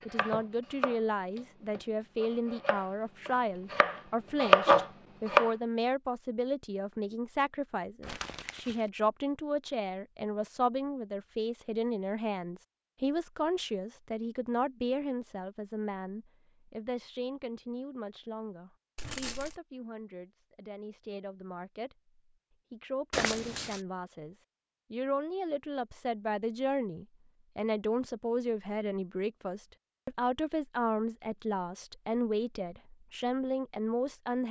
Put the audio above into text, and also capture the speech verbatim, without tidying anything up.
It is not good to realize that you have failed in the hour of trial, or flinched before the mere possibility of making sacrifices. She had dropped into a chair and was sobbing with her face hidden in her hands. He was conscious that he could not bear himself as a man if the strain continued much longer. "He's worth a few hundreds at any state of the market." He groped among the canvases. "You're only a little upset by the journey, and I don't suppose you've had any breakfast." Out of his arms at last, and waited, trembling and most unhappy.